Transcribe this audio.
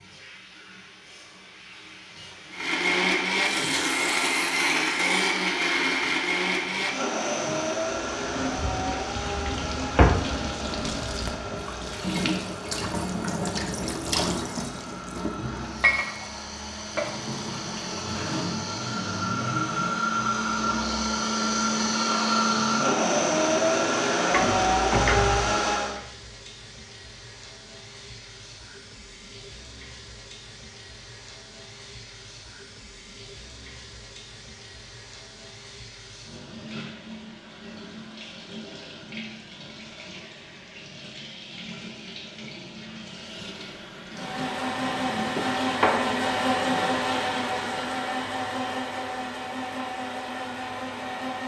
(no speech)